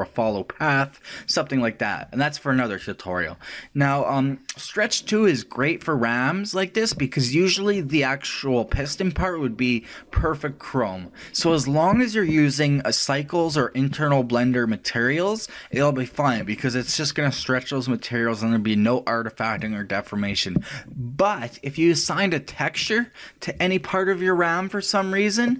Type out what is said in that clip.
follow path, something like that, and that's for another tutorial. Now stretch 2 is great for rams like this because usually the actual piston part would be perfect chrome, so as long as you're using cycles or internal blender materials, it'll be fine because it's just going to stretch those materials and there'll be no artifacting or deformation. But if you assigned a texture to any part of your ram for some reason,